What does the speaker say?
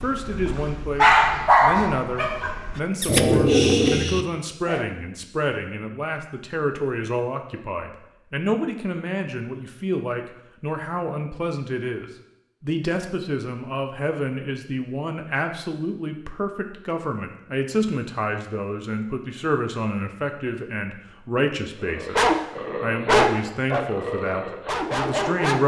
First it is one place, then another, then some more, then it goes on spreading, and at last the territory is all occupied. And nobody can imagine what you feel like, nor how unpleasant it is. The despotism of heaven is the one absolutely perfect government. I had systematized those and put the service on an effective and righteous basis. I am always thankful for that. But the strain